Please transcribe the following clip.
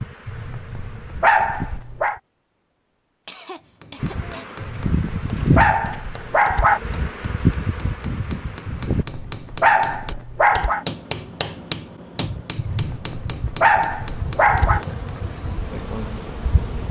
(no speech)